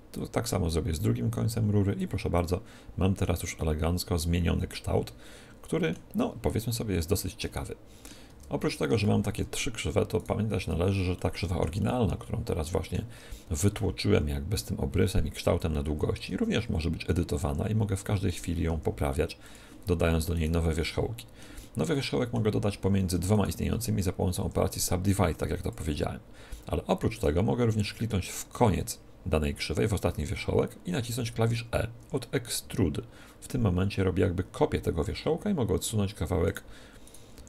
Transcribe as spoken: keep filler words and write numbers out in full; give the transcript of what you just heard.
To tak samo zrobię z drugim końcem rury i proszę bardzo, mam teraz już elegancko zmieniony kształt, który, no powiedzmy sobie, jest dosyć ciekawy. Oprócz tego, że mam takie trzy krzywe, to pamiętać należy, że ta krzywa oryginalna, którą teraz właśnie wytłoczyłem jakby z tym obrysem i kształtem na długości, również może być edytowana i mogę w każdej chwili ją poprawiać, dodając do niej nowe wierzchołki. Nowy wierzchołek mogę dodać pomiędzy dwoma istniejącymi za pomocą operacji Subdivide, tak jak to powiedziałem. Ale oprócz tego mogę również kliknąć w koniec danej krzywej, w ostatni wierzchołek i nacisnąć klawisz E od Extrude. W tym momencie robię jakby kopię tego wierzchołka i mogę odsunąć kawałek